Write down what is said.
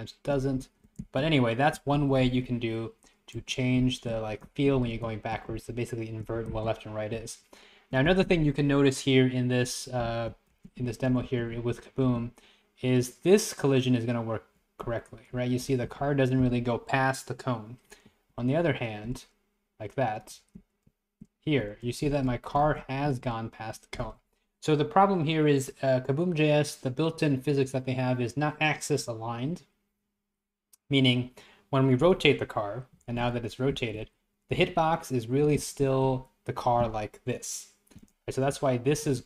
sometimes it doesn't. But anyway, that's one way you can do to change the feel when you're going backwards, to basically invert what left and right is. Now another thing you can notice here in this demo here with Kaboom is this collision is going to work correctly, right? You see the car doesn't really go past the cone. On the other hand, like that, here, you see that my car has gone past the cone. So the problem here is Kaboom.js, the built-in physics that they have is not axis aligned, meaning when we rotate the car, and now that it's rotated, the hitbox is really still the car like this. So that's why this is